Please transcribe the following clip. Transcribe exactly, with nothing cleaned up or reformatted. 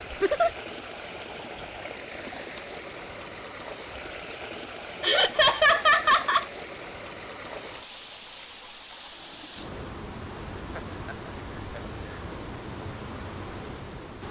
(no speech)